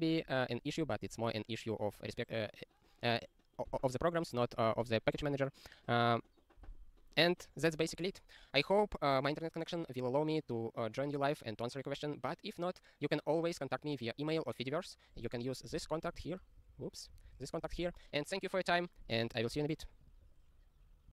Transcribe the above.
be an issue, but it's more an issue of respect of the programs, not of the package manager. And that's basically it. I hope my internet connection will allow me to join you live and to answer your question, but if not, you can always contact me via email or Fediverse. You can use this contact here. Oops, this contact here. And thank you for your time, and I will see you in a bit.